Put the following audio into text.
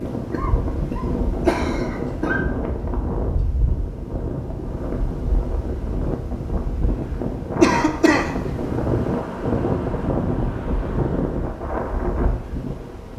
(no speech)